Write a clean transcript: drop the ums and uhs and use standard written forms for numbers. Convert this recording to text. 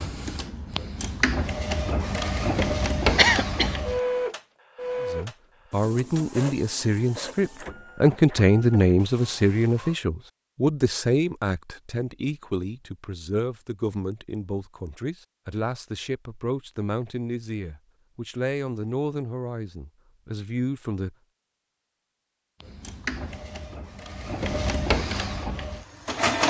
Are written in the Assyrian script and contain the names of Assyrian officials. Would the same act tend equally to preserve the government in both countries? At last the ship approached the mountain Nizir, which lay on the northern horizon, as viewed from the